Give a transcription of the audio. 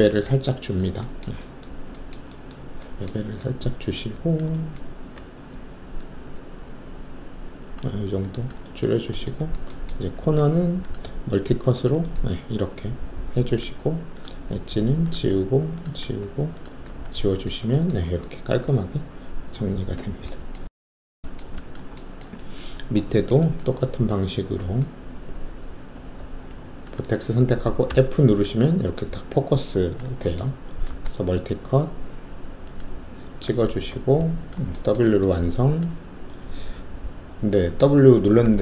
레벨을 살짝 줍니다. 레벨을 살짝 주시고 이 정도 줄여주시고 이제 코너는 멀티컷으로 이렇게 해주시고 엣지는 지우고 지워주시면 이렇게 깔끔하게 정리가 됩니다. 밑에도 똑같은 방식으로 버텍스 선택하고 F 누르시면 이렇게 딱 포커스 돼요. 그래서 멀티컷 찍어주시고 W로 완성. 근데 W 눌렀는데